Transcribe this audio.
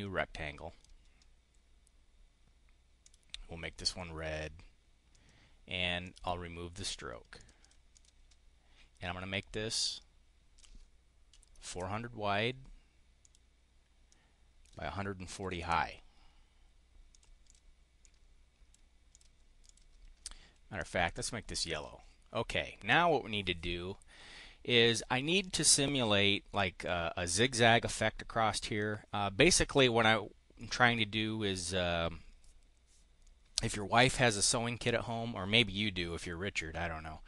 new rectangle. We'll make this one red, and I'll remove the stroke. And I'm going to make this 400 wide by 140 high. Matter of fact, let's make this yellow. Okay, now what we need to do is I need to simulate like a zigzag effect across here. Basically what I'm trying to do is if your wife has a sewing kit at home, or maybe you do if you're Richard, I don't know.